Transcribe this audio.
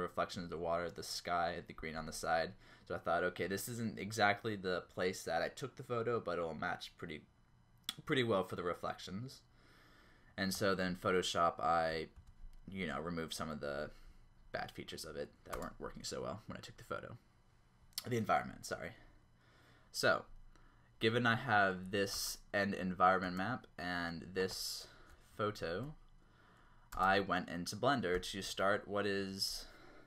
reflection of the water, the sky, the green on the side. So I thought, okay, this isn't exactly the place that I took the photo, but it'll match pretty well for the reflections. And so then Photoshop, I, you know, removed some of the bad features of it that weren't working so well when I took the photo. The environment, sorry. So, given I have this end environment map and this photo, I went into Blender to start what is